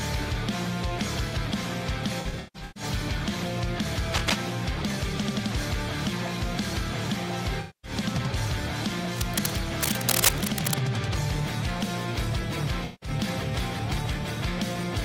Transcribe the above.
(no speech)